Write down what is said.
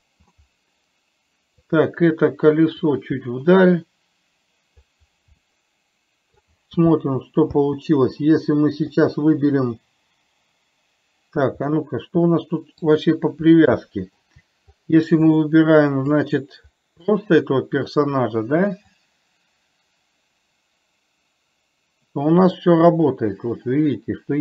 Так, это колесо чуть вдаль. Смотрим, что получилось. Если мы сейчас выберем... Так, а ну-ка, что у нас тут вообще по привязке? Если мы выбираем, значит, просто этого персонажа, да, то у нас все работает. Вот видите, что